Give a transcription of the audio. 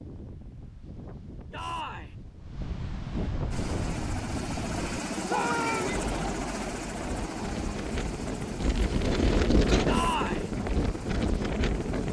Die!